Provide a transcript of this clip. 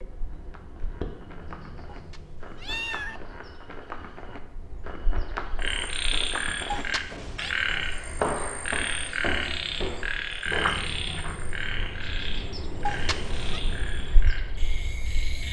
(no speech)